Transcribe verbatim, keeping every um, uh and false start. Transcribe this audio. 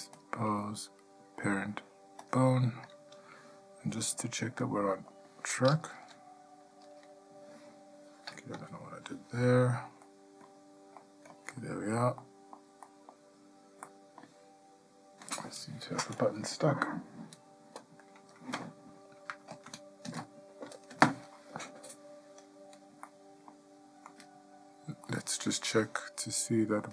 pose, parent, bone, and just to check that we're on track. Okay, I don't know what I did there. Okay, there we are. I seem to have a button stuck. Let's just check to see that